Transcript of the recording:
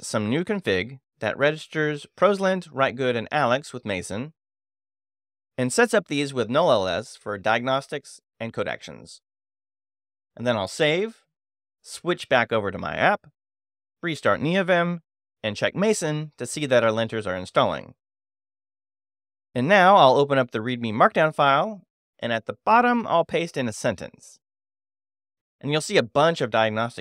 some new config that registers Proslint, Rightgood, and Alex with Mason, and sets up these with null-ls for diagnostics and code actions. And then I'll save, switch back over to my app, restart NeoVim, and check Mason to see that our linters are installing. And now I'll open up the README Markdown file, and at the bottom I'll paste in a sentence. And you'll see a bunch of diagnostic